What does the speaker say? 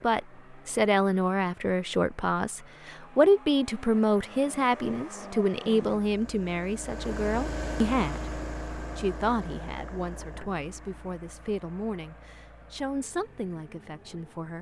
But, said Eleanor after a short pause, would it be to promote his happiness, to enable him to marry such a girl? He had. She thought he had once or twice before this fatal morning shown something like affection for her.